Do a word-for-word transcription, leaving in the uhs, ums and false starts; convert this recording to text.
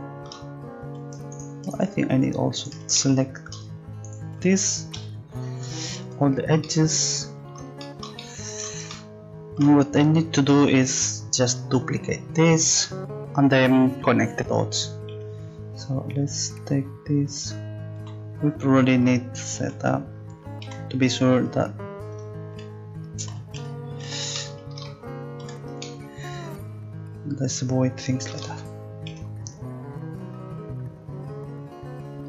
I think I need also select this, all the edges. What I need to do is just duplicate this and then connect the dots. So let's take this. We probably need to set up to be sure that let's avoid things like that.